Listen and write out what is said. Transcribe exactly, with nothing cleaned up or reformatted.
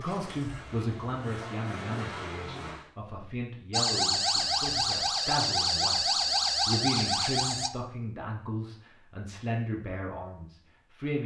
The costume was a glamorous yama-yama creation of a faint yellow with dazzling white, revealing trim stockinged ankles and slender bare arms, framing